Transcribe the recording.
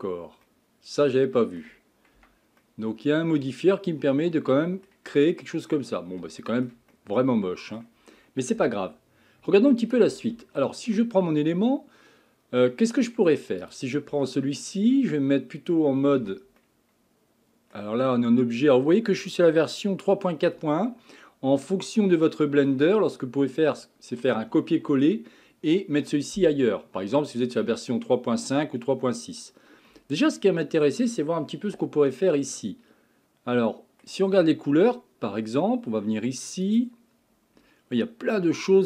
D'accord, ça j'avais pas vu. Donc il y a un modifier qui me permet de quand même créer quelque chose comme ça. Bon, bah, c'est quand même vraiment moche, hein. Mais c'est pas grave. Regardons un petit peu la suite. Alors si je prends mon élément, qu'est-ce que je pourrais faire? Si je prends celui-ci, je vais me mettre plutôt en mode... Alors là on est en objet. Alors vous voyez que je suis sur la version 3.4.1. En fonction de votre Blender, lorsque vous pouvez faire, c'est faire un copier-coller et mettre celui-ci ailleurs. Par exemple, si vous êtes sur la version 3.5 ou 3.6. Déjà, ce qui va m'intéresser, c'est voir un petit peu ce qu'on pourrait faire ici. Alors, si on regarde les couleurs, par exemple, on va venir ici. Il y a plein de choses